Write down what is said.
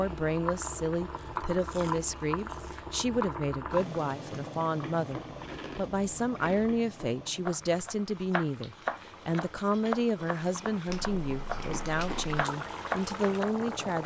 brainless, silly, pitiful Miss Greeb, she would have made a good wife and a fond mother; but by some irony of fate she was destined to be neither, and the comedy of her husband hunting youth was now changing into the lonely tragedy